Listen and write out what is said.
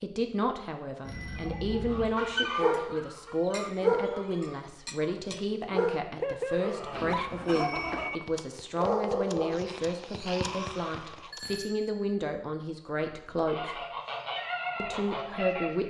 It did not, however, and even when on shipboard with a score of men at the windlass, ready to heave anchor at the first breath of wind, it was as strong as when Mary first proposed their flight, sitting in the window on his great cloak. To her bewitched